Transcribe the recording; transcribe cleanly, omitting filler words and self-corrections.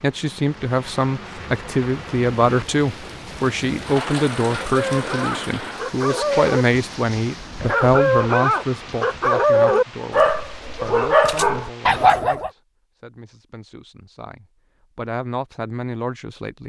Yet she seemed to have some activity about her too, for she opened the door personally to Lucian, who was quite amazed when he beheld her monstrous bulk blocking out the doorway. "Said Mrs. Bensusan, sighing, "but I have not had many lodgers lately.